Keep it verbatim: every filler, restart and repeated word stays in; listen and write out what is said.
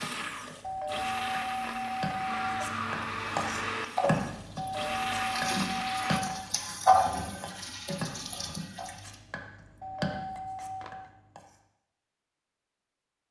(no speech)